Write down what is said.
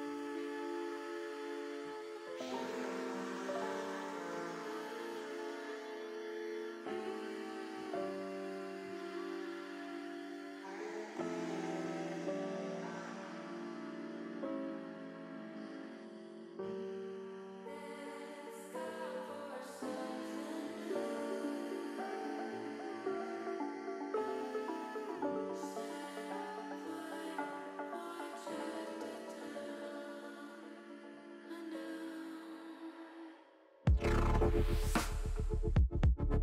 (no speech)